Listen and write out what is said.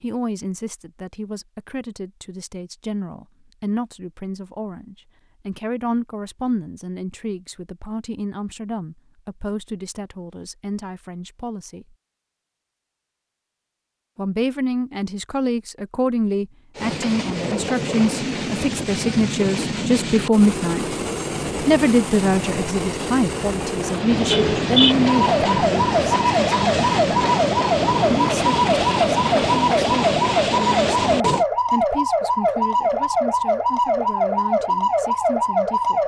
He always insisted that he was accredited to the States General, and not to the Prince of Orange, and carried on correspondence and intrigues with the party in Amsterdam, opposed to the stadholder's anti-French policy. Van Beverningh and his colleagues accordingly, acting on their instructions, affixed their signatures just before midnight. Never did de Ruyter exhibit high qualities of leadership than he made the campaign of 1674. And peace was concluded at Westminster on February 19, 1674.